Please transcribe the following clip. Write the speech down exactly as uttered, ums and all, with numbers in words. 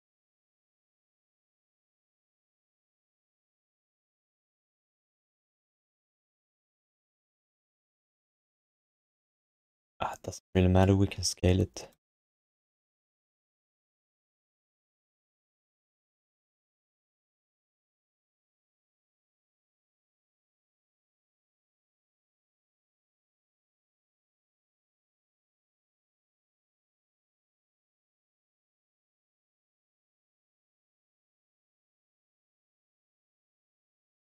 Ah, it doesn't really matter, we can scale it.